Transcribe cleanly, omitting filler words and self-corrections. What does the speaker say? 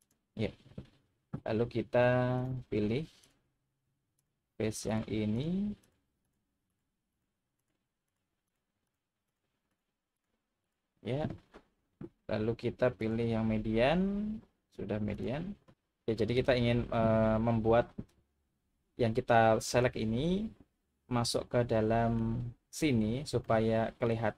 Ya. Lalu kita pilih face yang ini. Ya. Lalu kita pilih yang median, sudah median. Ya, jadi kita ingin membuat yang kita select ini masuk ke dalam sini supaya kelihatan